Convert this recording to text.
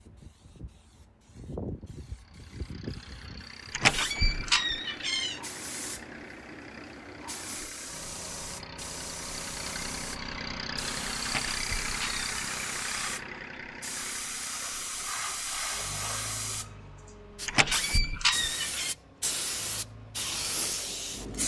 (no speech)